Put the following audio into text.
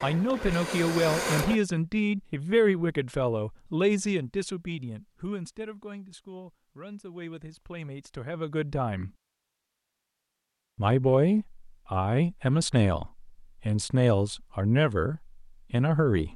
I know Pinocchio well, and he is indeed a very wicked fellow, lazy and disobedient, who instead of going to school runs away with his playmates to have a good time. My boy, I am a snail, and snails are never in a hurry.